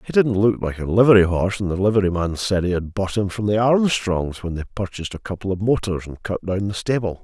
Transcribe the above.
He didn't look like a livery horse, and the liveryman said he had bought him from the Armstrongs when they purchased a couple of motors and cut down the stable.